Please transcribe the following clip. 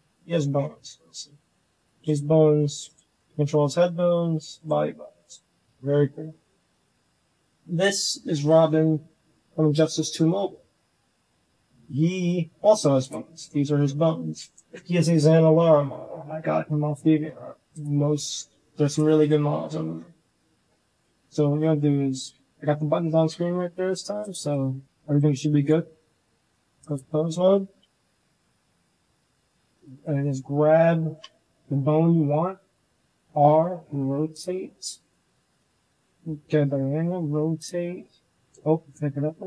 He has bones. Let's see. His bones controls head bones, body bones. Very cool. This is Robin from Injustice 2 Mobile. He also has bones. These are his bones. He has a Xanalara model. I got him off DeviantArt. There's some really good models on them. So what I'm going to do is, I got the buttons on screen right there this time, so everything should be good. Go to pose mode. And just grab the bone you want. R, rotate. Get the angle, rotate. Oh, pick it up.